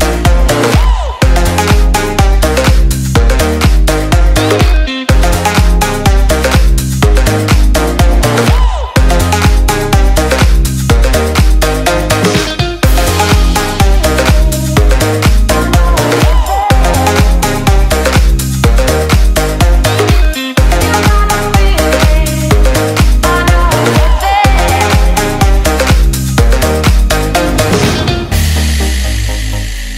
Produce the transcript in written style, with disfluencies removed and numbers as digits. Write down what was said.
(no speech)